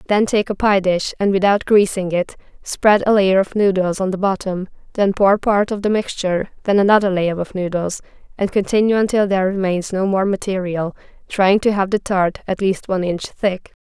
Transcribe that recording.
Then take a pie dish and without greasing it, spread a layer of noodles on the bottom, then pour part of the mixture, then another layer of noodles, and continue until there remains no more material, trying to have the tart at least 1 inch thick.